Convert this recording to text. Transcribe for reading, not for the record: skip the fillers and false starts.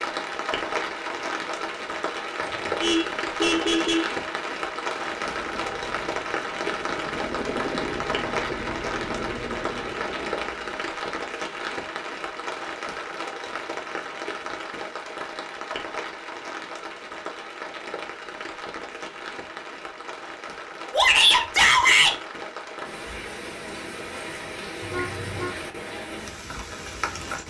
(no speech)